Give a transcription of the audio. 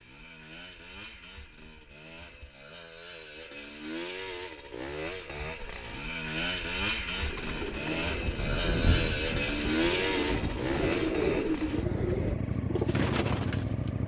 (no speech)